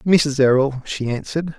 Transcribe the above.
"Miss Errol," she answered,